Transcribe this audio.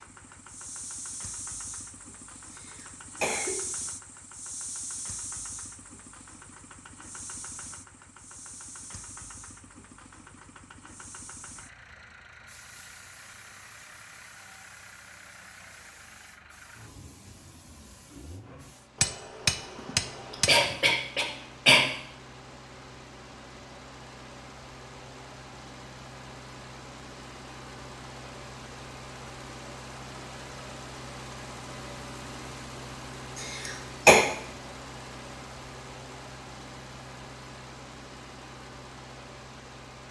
(no speech)